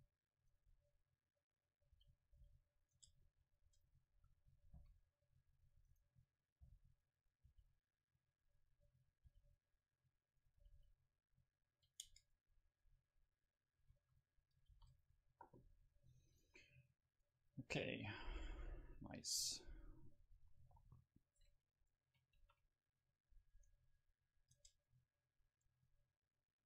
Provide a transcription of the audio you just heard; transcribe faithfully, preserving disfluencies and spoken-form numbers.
Okay, nice.